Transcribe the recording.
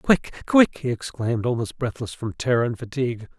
"Quick, quick!" he exclaimed, almost breathless from terror and fatigue.